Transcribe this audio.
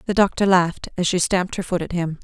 The doctor laughed as she stamped her foot at him.